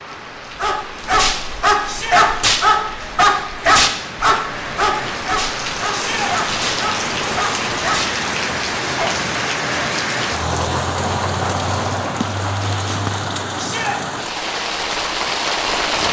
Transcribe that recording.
(no speech)